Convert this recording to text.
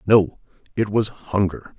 No, it was hunger.